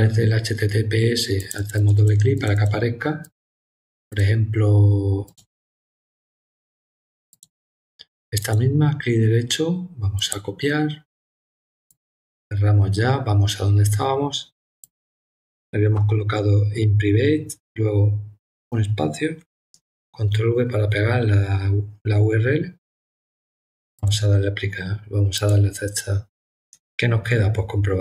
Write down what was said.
desde el HTTPS hasta el motor de clic para que aparezca. Por ejemplo, esta misma, clic derecho, vamos a copiar. Cerramos ya, vamos a donde estábamos. Habíamos colocado in private, luego un espacio, control V para pegar la URL. Vamos a darle a aplicar, vamos a darle a aceptar. ¿Qué nos queda? Pues comprobar.